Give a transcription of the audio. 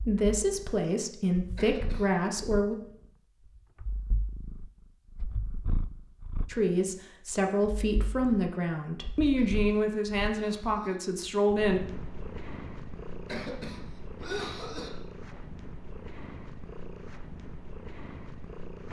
This is placed in thick grass or trees several feet from the ground. Eugene, with his hands in his pockets, had strolled in.